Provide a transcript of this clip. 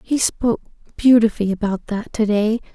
He spoke beautifully about that today,